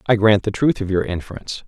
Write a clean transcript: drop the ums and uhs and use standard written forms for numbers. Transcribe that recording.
I grant the truth of your inference.